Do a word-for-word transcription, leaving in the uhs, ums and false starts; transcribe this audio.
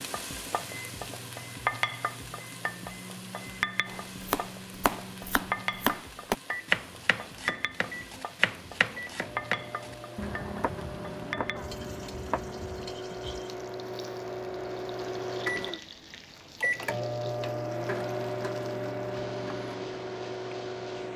(no speech)